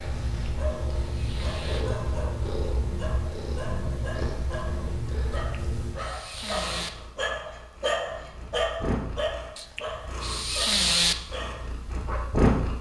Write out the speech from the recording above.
(no speech)